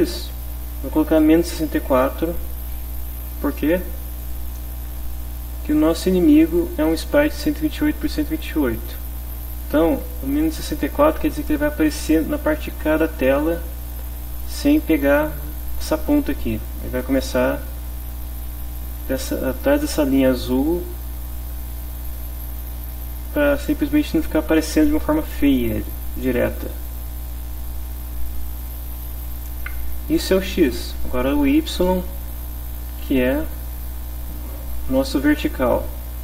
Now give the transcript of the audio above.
Vou colocar menos 64. Por quê? Porque o nosso inimigo é um sprite 128 por 128. Então, o menos 64 quer dizer que ele vai aparecer na parte de cá da tela sem pegar essa ponta aqui. Ele vai começar atrás dessa linha azul, para simplesmente não ficar aparecendo de uma forma feia, direta. Isso é o X. Agora o Y, que é nosso vertical.